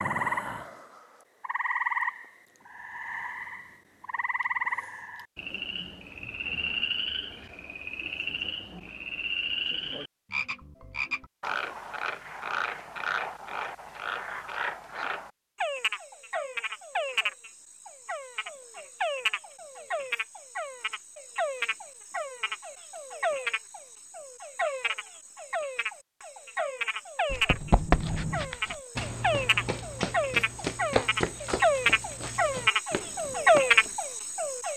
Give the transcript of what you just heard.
(no speech)